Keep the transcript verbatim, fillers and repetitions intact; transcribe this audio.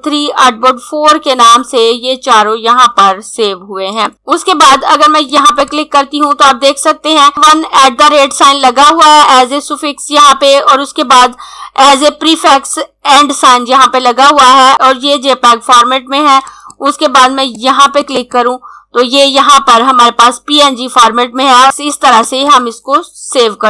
Three artboard four के नाम से ये चारों यहाँ पर सेव हुए हैं। उसके बाद अगर मैं यहाँ पे क्लिक करती हूँ तो आप देख सकते हैं one at the rate sign लगा हुआ है एज ए सुफिक्स यहाँ पे, और उसके बाद as a prefix and sign यहाँ पे लगा हुआ है और ये जेपीईजी फॉर्मेट में है। उसके बाद मैं यहाँ पे क्लिक करूं तो ये यहाँ पर हमारे पास पीएनजी फॉर्मेट में है। इस तरह से हम इसको सेव कर